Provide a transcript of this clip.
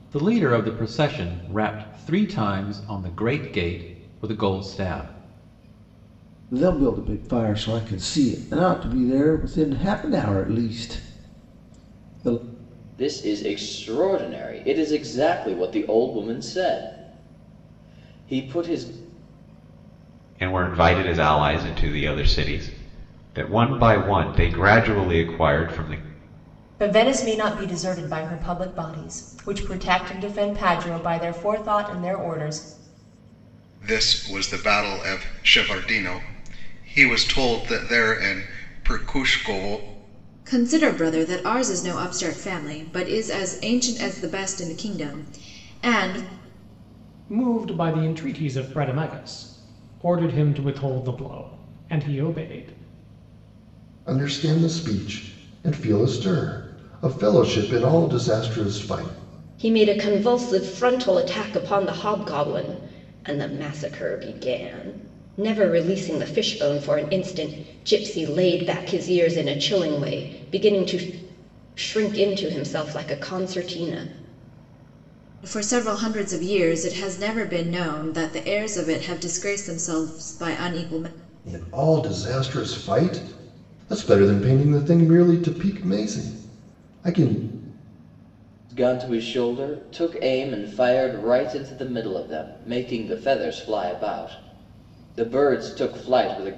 The leader of the procession rapped 3 times on the great gate with a gold staff. They'll build a big fire so I can see it, and I ought to be there within half an hour at least. This is extraordinary. It is exactly what the old woman said. He put his... and were invited as allies into the other cities, that one by one they gradually acquired from the... But Venice may not be deserted by her public bodies, which protect and defend Padua by their forethought and their orders. This was the Battle of Shevardino. He was told that there in Perkushkovo... Consider, brother, that ours is no upstart family, but is as ancient as the best in the kingdom, and... moved by the entreaties of Bratamegas, ordered him to withhold the blow, and he obeyed. Understand the speech, and feel a stir, of fellowship in all disastrous fight. He made a convulsive frontal attack upon the hobgoblin, and the massacre began. Never releasing the fishbone for an instant, Gypsy laid back his ears in a chilling way, beginning to shrink into himself like a concertina. For several hundreds of years, it has never been known that the heirs of it have disgraced themselves by unequal... In all disastrous fight? That's better than painting the thing merely to pique Mason. I can... Gun to his shoulder, took aim and fired right into the middle of them, making the feathers fly about. The birds took flight with a